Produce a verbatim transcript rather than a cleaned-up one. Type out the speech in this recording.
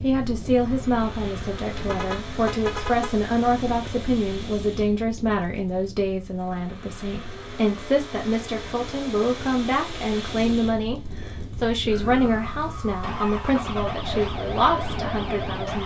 He had to seal his mouth on the subject, however, for to express an unorthodox opinion was a dangerous matter in those days in the land of the saints. "Insist that Mister Fulton will come back and claim the money. So she's running her house now on the principle that she's lost a hundred thousand